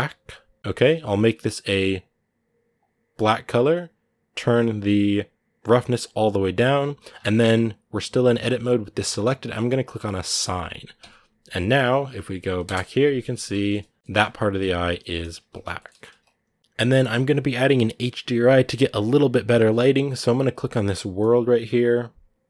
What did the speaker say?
black. Okay, I'll make this a black color, turn the roughness all the way down, and then we're still in edit mode with this selected. I'm going to click on assign. And now if we go back here, you can see that part of the eye is black. And then I'm going to be adding an HDRI to get a little bit better lighting. So I'm going to click on this world right here,